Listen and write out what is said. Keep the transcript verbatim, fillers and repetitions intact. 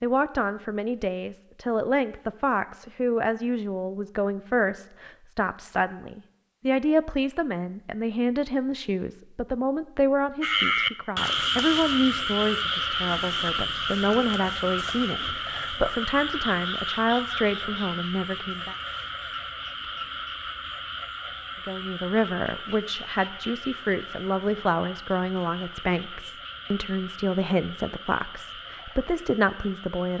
They walked on for many days, till at length the fox, who, as usual, was going first, stopped suddenly. The idea pleased the men, and they handed him the shoes, but the moment they were on his feet he cried. Every one knew stories of this terrible serpent, though no one had actually seen it, but from time to time a child strayed from home and never came back. Go near the river, which had juicy fruits and lovely flowers growing along its banks. In turn steal the hen, said the fox. But this did not please the boy at